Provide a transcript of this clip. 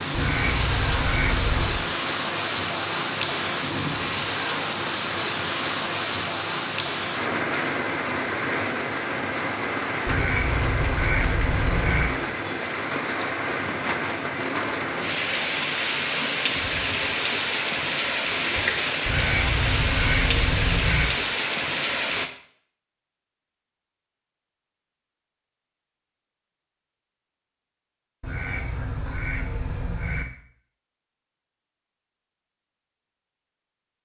(no speech)